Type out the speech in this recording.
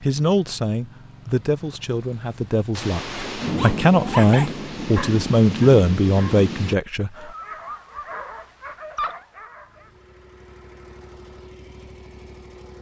Here's an old saying, the devil's children have the devil's luck. I cannot find, or to this moment learn beyond vague conjecture,